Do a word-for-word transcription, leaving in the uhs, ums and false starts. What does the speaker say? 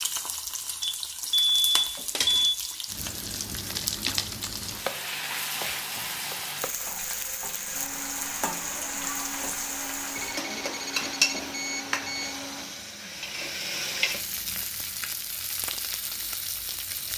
(no speech)